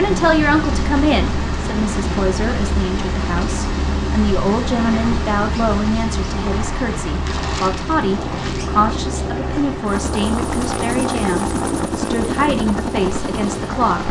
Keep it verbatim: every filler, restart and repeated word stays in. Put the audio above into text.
And tell your uncle to come in, said Missus Poyser as they entered the house, and the old gentleman bowed low in answer to Hetty's curtsy, while Totty, conscious of a pinafore stained with gooseberry jam, stood hiding her face against the cloth